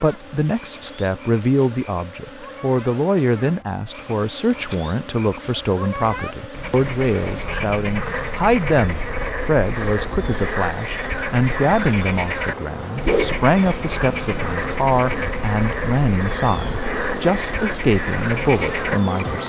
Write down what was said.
But the next step revealed the object, for the lawyer then asked for a search warrant to look for stolen property. George rails, shouting, "Hide them!" Fred was quick as a flash, and grabbing them off the ground, sprang up the steps of my car and ran inside, just escaping a bullet from my pursuit.